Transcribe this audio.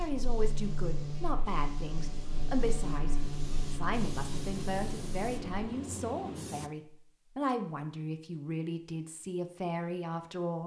Fairies always do good, not bad things. And besides, Simon must have been burnt at the very time you saw a fairy. And I wonder if you really did see a fairy after all.